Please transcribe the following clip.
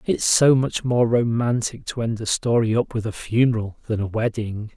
It's so much more romantic to end a story up with a funeral than a wedding.